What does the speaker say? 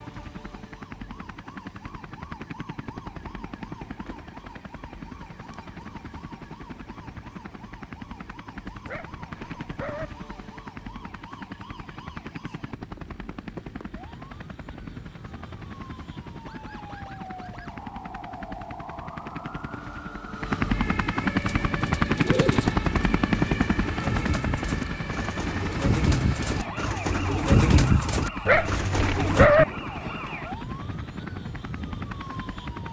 (no speech)